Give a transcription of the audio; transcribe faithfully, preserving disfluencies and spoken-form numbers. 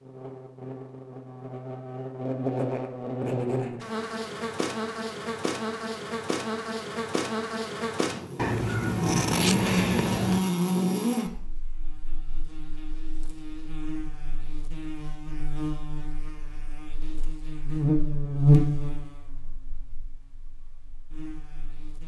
(no speech)